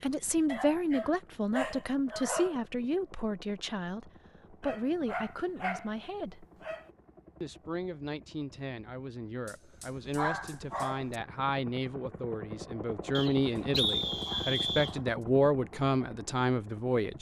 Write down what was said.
and it seemed very neglectful not to come to see after you, poor dear child. But really, I couldn't raise my head. In the spring of 1910, I was in Europe. I was interested to find that high naval authorities in both Germany and Italy had expected that war would come at the time of the voyage.